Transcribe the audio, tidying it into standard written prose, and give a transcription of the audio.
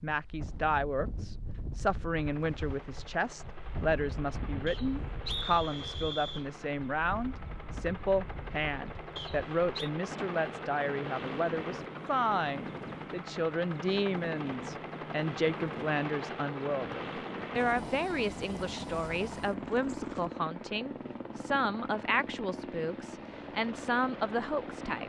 Mackey's Dye Works, suffering in winter with his chest, letters must be written, columns filled up in the same round, simple hand, that wrote in Mr. Lett's diary how the weather was fine, the children demons, and Jacob Flanders unworldly. There are various English stories of whimsical haunting, some of actual spooks, and some of the hoax type.